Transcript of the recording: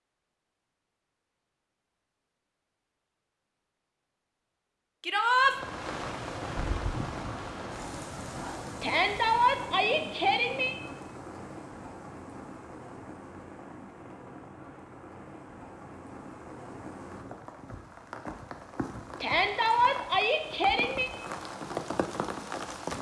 Get off! $10? Are you kidding me? $10? Are you kidding me?